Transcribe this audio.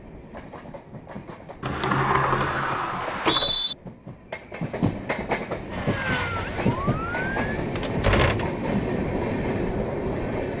(no speech)